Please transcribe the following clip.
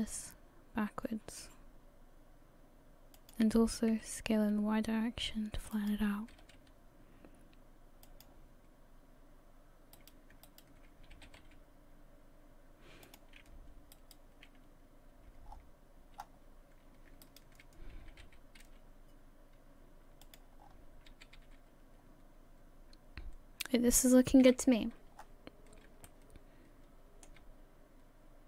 this backwards, and also scale in the Y direction to flatten it out. Okay, this is looking good to me.